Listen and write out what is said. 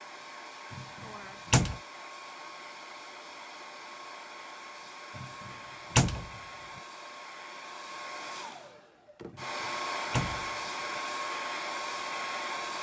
Wow.